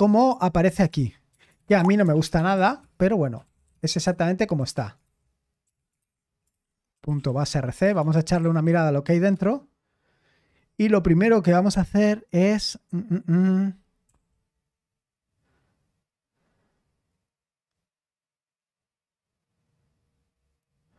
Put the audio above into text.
como aparece aquí. Que a mí no me gusta nada, pero bueno, es exactamente como está. Punto base RC. Vamos a echarle una mirada a lo que hay dentro. Y lo primero que vamos a hacer es...